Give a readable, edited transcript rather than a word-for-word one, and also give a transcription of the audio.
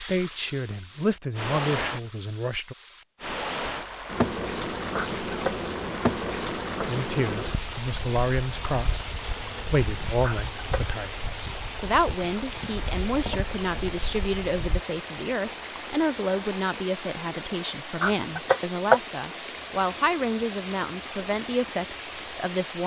They cheered him, lifted him on their shoulders, and rushed away. In tears, Mr. Loryan's cross waited all night for tidings. Without wind, heat, and moisture could not be distributed over the face of the earth, and our globe would not be a fit habitation for man. As Alaska, while high ranges of mountains prevent the effects of this warm